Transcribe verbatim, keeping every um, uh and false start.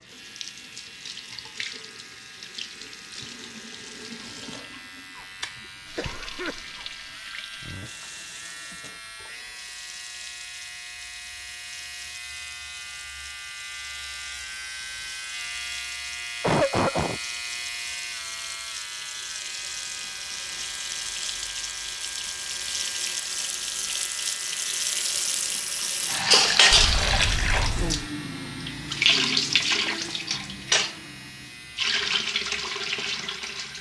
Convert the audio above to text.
(no speech)